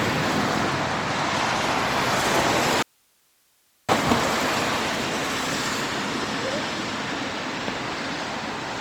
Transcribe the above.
(no speech)